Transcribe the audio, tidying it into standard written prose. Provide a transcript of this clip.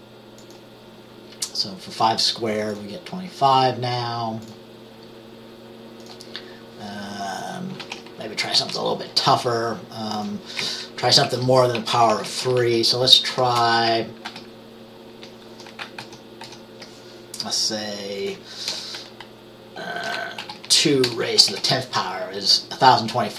So for 5 squared, we get 25 now. Maybe try something a little bit tougher. Try something more than the power of 3. So let's try, let's say 2 raised to the 10th power is 1024.